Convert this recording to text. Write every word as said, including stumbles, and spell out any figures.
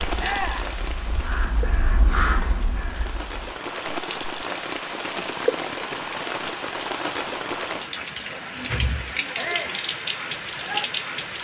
(no speech)